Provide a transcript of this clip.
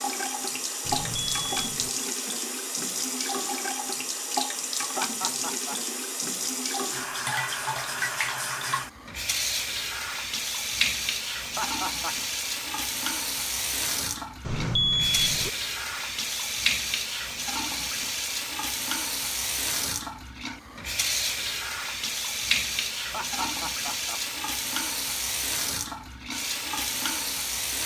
(no speech)